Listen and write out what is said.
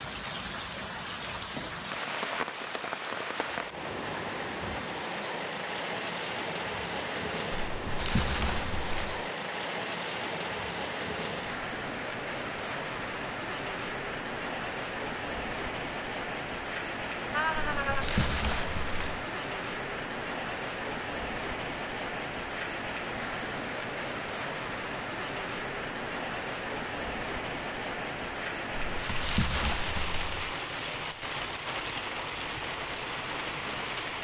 (no speech)